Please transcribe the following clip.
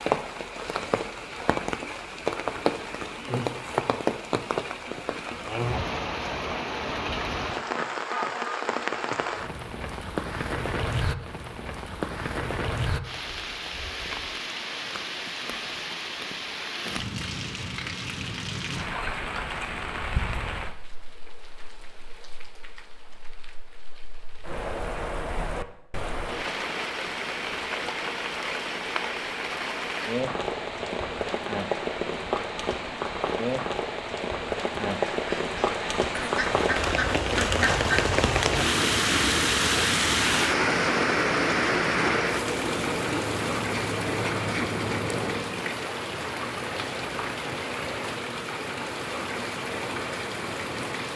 (no speech)